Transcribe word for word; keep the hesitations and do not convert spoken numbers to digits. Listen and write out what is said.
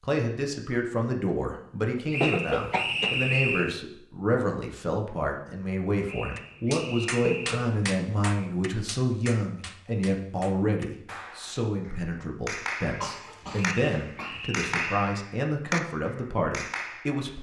Clay had disappeared from the door, but he came in now, and the neighbors reverently fell apart and made way for him. What was going on in that mind which was so young and yet already so impenetrable, dense? And then, to the surprise and the comfort of the party, it was